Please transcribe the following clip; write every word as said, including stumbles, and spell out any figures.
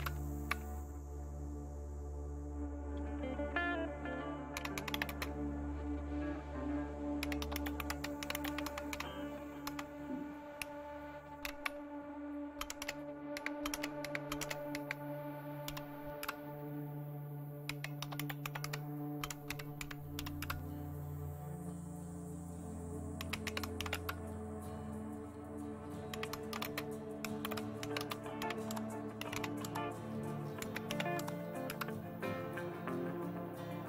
(no speech)